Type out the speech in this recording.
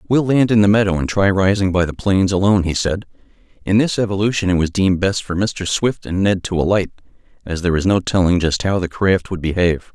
"We'll land in the meadow and try rising by the plains alone," he said. In this evolution, it was deemed best for Mr. Swift and Ned to alight, as there was no telling just how the craft would behave.